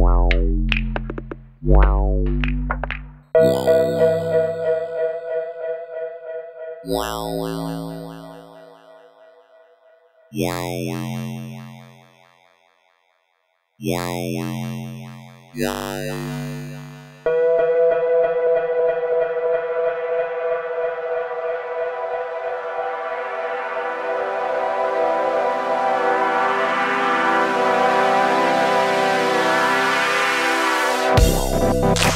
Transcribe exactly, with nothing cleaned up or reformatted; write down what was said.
(no speech)